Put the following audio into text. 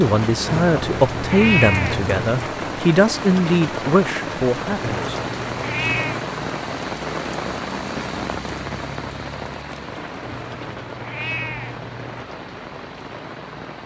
one desire to obtain them together, he does indeed wish for happiness.